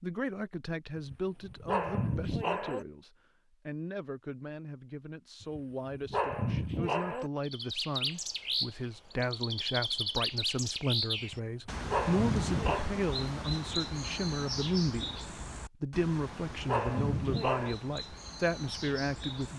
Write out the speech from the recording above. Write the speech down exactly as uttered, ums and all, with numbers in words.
The great architect has built it of the best materials, and never could man have given it so wide a stretch. It was not the light of the sun, with his dazzling shafts of brightness and the splendor of his rays, nor was it the pale and uncertain shimmer of the moonbeams, the dim reflection of a nobler body of light. Its atmosphere acted with